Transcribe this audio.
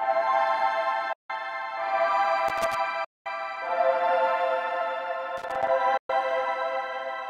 (no speech)